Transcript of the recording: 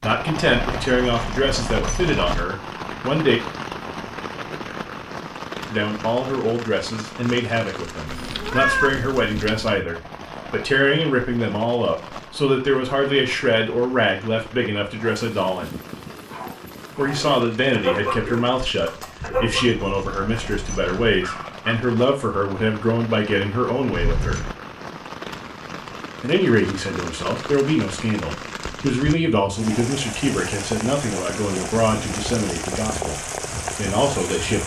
Not content with tearing off the dresses that were fitted on her, one day down all her old dresses and made havoc with them, not sparing her wedding dress either, but tearing and ripping them all up, so that there was hardly a shred or rag left big enough to dress a doll in. For he saw that Vanity had kept her mouth shut, if she had won over her mistress to better ways, and her love for her would have grown by getting her own way with her. At any rate, he said to himself, there will be no scandal. He was relieved also because Mr. Keebrick had said nothing about going abroad to disseminate the gospel, and also that she had